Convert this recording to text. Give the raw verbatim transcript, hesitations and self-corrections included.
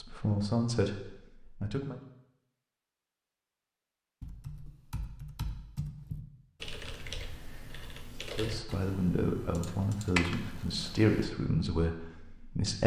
for sunset. I took my place by the window of one of those mysterious rooms where Miss